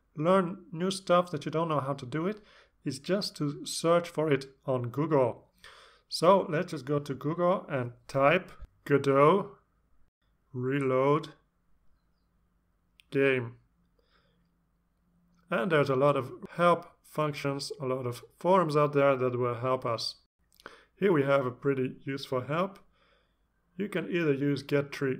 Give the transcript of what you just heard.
learn new stuff that you don't know how to do it is just to search for it on Google. So let's just go to Google and type Godot reload game. And there's a lot of help functions, a lot of forums out there that will help us. Here we have a pretty useful help. You can either use Get3